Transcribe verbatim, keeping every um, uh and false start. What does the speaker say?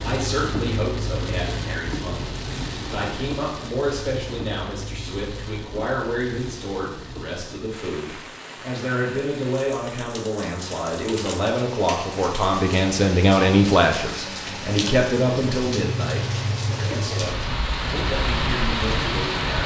I certainly hope so, added Harry's mother. But I came up more especially now, Mister Swift, to inquire where you had stored the rest of the food. As there had been a delay on account of the landslide, it was eleven o'clock before Tom began sending out any flashes, and he kept it up until midnight. Yes, uh, I think let me hear you go to work, Harry.